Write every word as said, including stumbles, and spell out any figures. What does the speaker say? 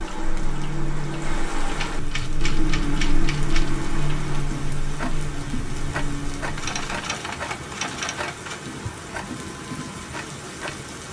(no speech)